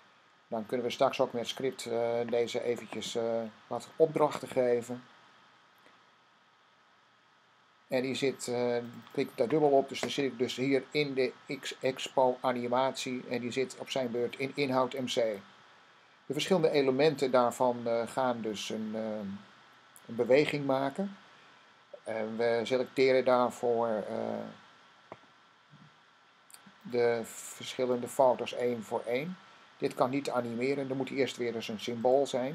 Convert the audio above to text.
Dan kunnen we straks ook met script deze eventjes wat opdrachten geven. En hier zit, klik ik daar dubbel op, dus dan zit ik dus hier in de X-Expo animatie en die zit op zijn beurt in inhoud MC. De verschillende elementen daarvan gaan dus een beweging maken. We selecteren daarvoor de verschillende foto's één voor één. Dit kan niet animeren, er moet eerst weer dus een symbool zijn.